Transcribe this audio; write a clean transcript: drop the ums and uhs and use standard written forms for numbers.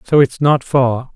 so it's not far.